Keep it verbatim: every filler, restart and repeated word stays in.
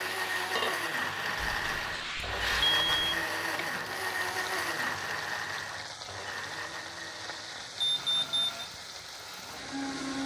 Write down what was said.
(no speech)